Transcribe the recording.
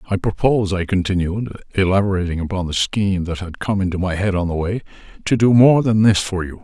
I propose, I continued, elaborating upon the scheme that had come into my head on the way, to do more than this for you.